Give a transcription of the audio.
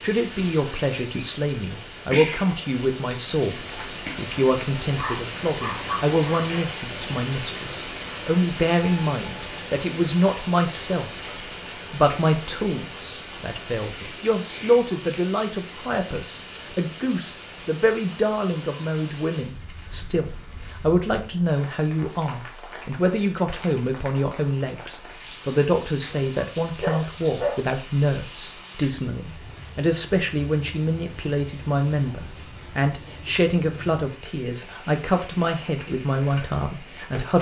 Should it be your pleasure to slay me, I will come to you with my sword. If you are content with a flogging, I will run with you to my mistress. Only bear in mind that it was not myself, but my tools that failed me. You have slaughtered the delight of Priapus, a goose, the very darling of married women. Still, I would like to know how you are, and whether you got home upon your own legs, for the doctors say that one cannot walk without Nurse dismally, and especially when she manipulated my member, and, shedding a flood of tears, I covered my head with my right arm, and huddled